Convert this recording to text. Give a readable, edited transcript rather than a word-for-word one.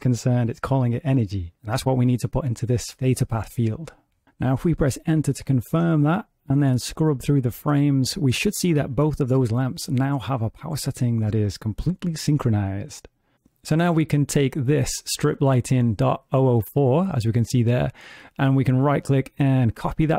concerned, it's calling it energy. And that's what we need to put into this theta path field. Now, if we press enter to confirm that and then scrub through the frames, we should see that both of those lamps now have a power setting that is completely synchronized. So now we can take this strip lighting.004, as we can see there, and we can right click and copy that